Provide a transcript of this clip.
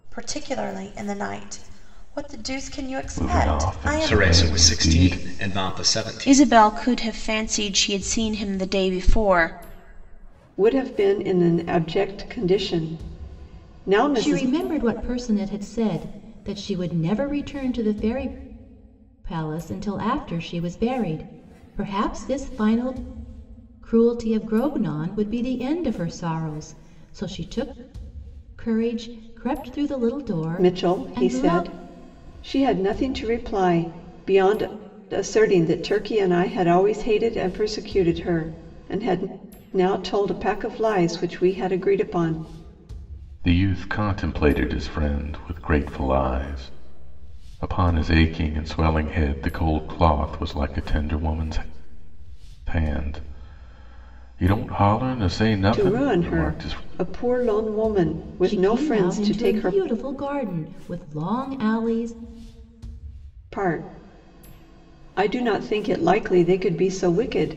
particularly in the night. What the deuce can you expect? Teresa was 16 and Martha 17. Isabel could have fancied she had seen him the day before. Would have been in an abject condition. Now she remembered what Percinet had said, that she would never return to the fairy palace until after she was buried. Perhaps this final cruelty of Grognon would be the end of her sorrows. So she took courage, crept through the little door. Mitchell, he said. She had nothing to reply beyond asserting that Turkey and I had always hated and persecuted her, and had now told a pack of lies which we had agreed upon. The youth contemplated his friend with grateful eyes. Upon his aching and swelling head the cold cloth was like a tender woman's hand. "You don't holler nor say nothing?" To ruin her, a poor lone woman with no friends to take her beautiful garden with long alleys part. I do not think it likely they could be so wicked